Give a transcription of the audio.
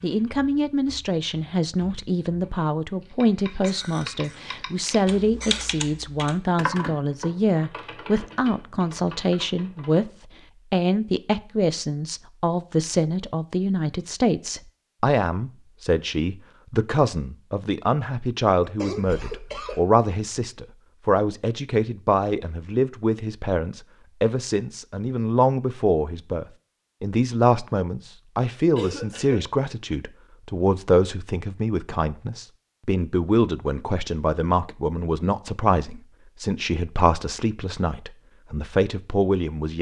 The incoming administration has not even the power to appoint a postmaster whose salary exceeds $1,000 a year without consultation with and the acquiescence of the Senate of the United States. "I am," said she, "the cousin of the unhappy child who was murdered, or rather his sister, for I was educated by and have lived with his parents ever since and even long before his birth. In these last moments I feel the sincerest gratitude towards those who think of me with kindness." Being bewildered when questioned by the market woman was not surprising, since she had passed a sleepless night, and the fate of poor William was